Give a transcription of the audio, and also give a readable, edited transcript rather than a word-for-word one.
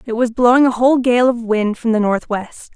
It was blowing a whole gale of wind from the northwest.